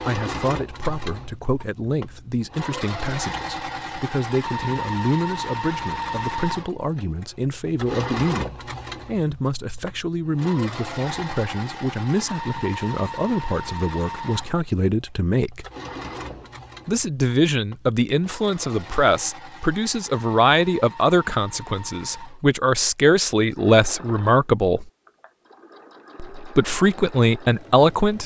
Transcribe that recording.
I have thought it proper to quote at length these interesting passages, because they contain a luminous abridgment of the principal arguments in favor of the union, and must effectually remove the false impressions which a misapplication of other parts of the work was calculated to make. This division of the influence of the press produces a variety of other consequences which are scarcely less remarkable. But frequently an eloquent